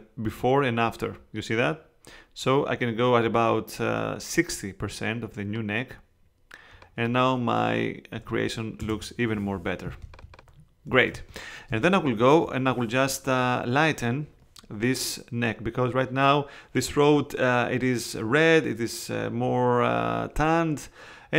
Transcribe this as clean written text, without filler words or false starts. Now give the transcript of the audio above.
before and after. You see that? So I can go at about 60% of the new neck, and now my creation looks even more better. Great. And then I will go and I will just lighten this neck, because right now this throat it is red, it is more tanned,